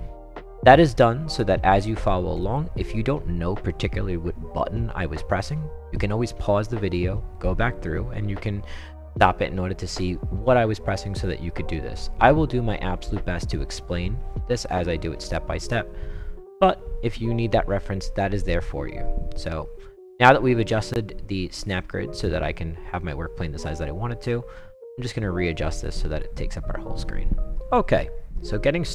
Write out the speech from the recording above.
That is done so that as you follow along, if you don't know particularly what button I was pressing, you can always pause the video, go back through, and you can stop it in order to see what I was pressing so that you could do this. I will do my absolute best to explain this as I do it step by step, but if you need that reference, that is there for you. So now that we've adjusted the snap grid so that I can have my work plane the size that I want it to, I'm just going to readjust this so that it takes up our whole screen. Okay, so getting started.